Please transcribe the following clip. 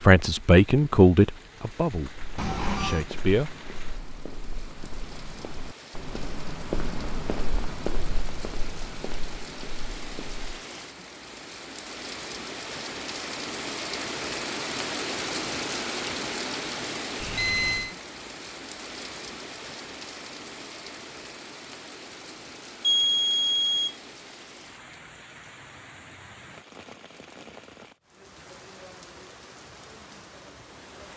Francis Bacon called it a bubble. Shakespeare.